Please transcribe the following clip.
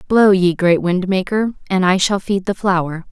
Blow, ye great wind maker, and I shall feed the flower.